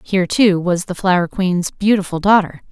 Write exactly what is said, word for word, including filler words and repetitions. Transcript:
Here, too, was the Flower Queen's beautiful daughter.